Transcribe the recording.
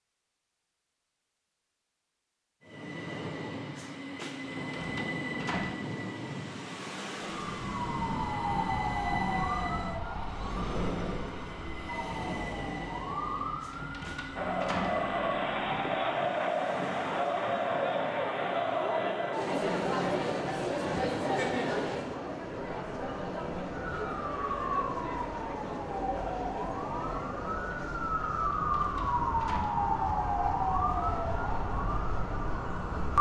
(no speech)